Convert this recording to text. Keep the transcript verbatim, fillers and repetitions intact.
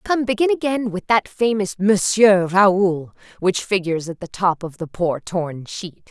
Come, begin again with that famous Monsieur Raoul, which figures at the top of the poor torn sheet.